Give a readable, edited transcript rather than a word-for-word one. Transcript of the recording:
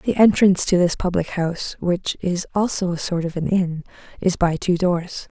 The entrance to this public house, which is also a sort of an inn, is by 2 doors.